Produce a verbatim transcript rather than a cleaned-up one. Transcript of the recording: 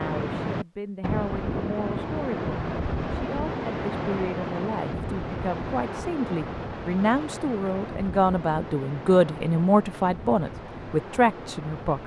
She had been the heroine of a moral storybook. She ought at this period of her life to become quite saintly, renounced the world and gone about doing good in a mortified bonnet, with tracts in her pocket.